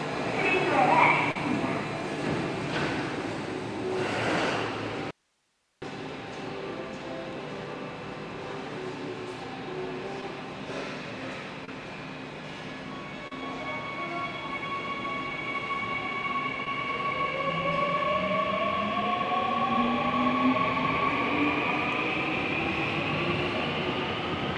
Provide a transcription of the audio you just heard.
(no speech)